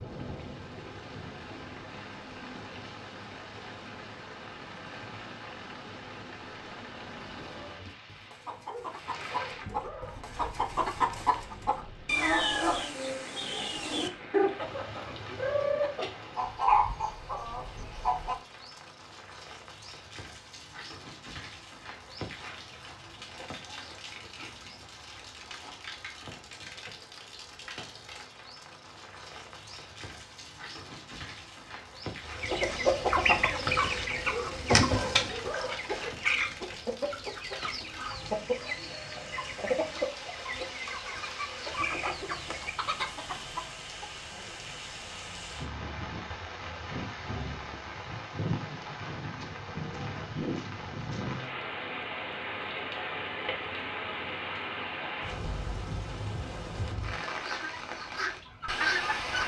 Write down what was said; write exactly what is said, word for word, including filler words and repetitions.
(no speech)